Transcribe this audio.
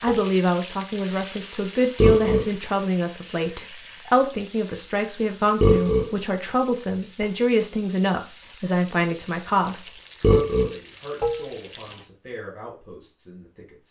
I believe I was talking with reference to a good deal that has been troubling us of late. I was thinking of the strikes we have gone through, which are troublesome and injurious things enough, as I am finding to my cost. Heart and soul upon this affair of outposts in the thickets.